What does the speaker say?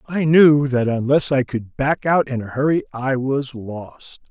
I knew that unless I could back out in a hurry, I was lost.